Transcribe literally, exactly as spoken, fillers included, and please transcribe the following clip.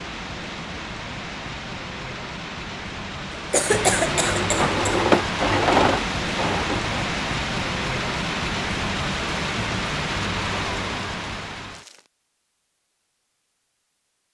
(no speech)